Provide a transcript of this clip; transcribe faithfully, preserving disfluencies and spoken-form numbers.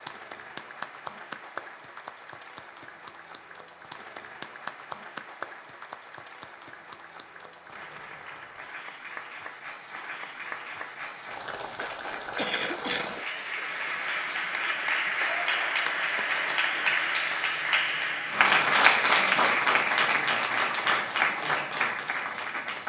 (no speech)